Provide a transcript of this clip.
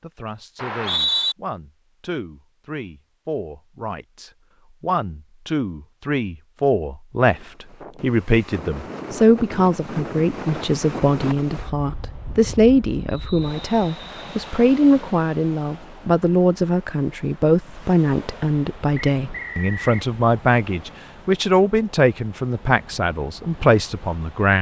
The thrusts are these: 1, 2, 3, 4, right. 1, 2, 3, 4, left. He repeated them. So because of her great riches of body and of heart, this lady, of whom I tell, was prayed and required in love by the lords of her country, both by night and by day. In front of my baggage, which had all been taken from the pack saddles and placed upon the ground.